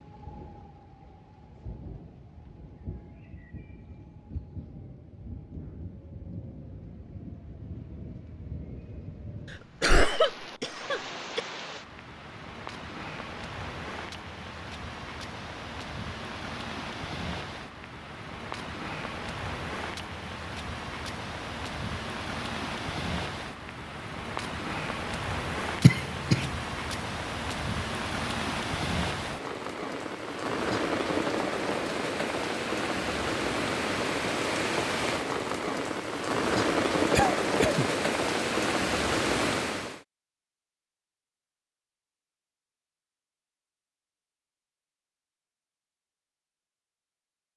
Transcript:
(no speech)